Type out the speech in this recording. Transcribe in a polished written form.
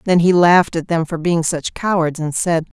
Then he laughed at them for being such cowards and said,